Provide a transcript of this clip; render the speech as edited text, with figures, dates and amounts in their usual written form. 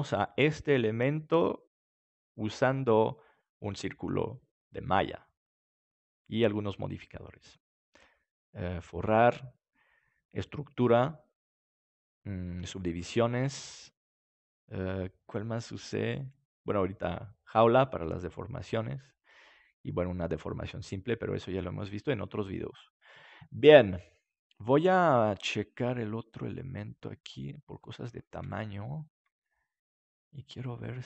a este elemento usando un círculo de malla y algunos modificadores. Forrar, estructura, subdivisiones. ¿Cuál más usé? Bueno, ahorita jaula para las deformaciones. Y bueno, una deformación simple, pero eso ya lo hemos visto en otros videos. Bien, voy a checar el otro elemento aquí por cosas de tamaño. Y quiero ver